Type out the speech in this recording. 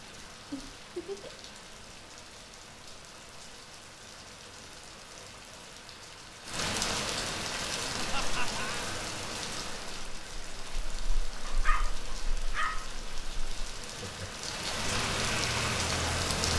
(no speech)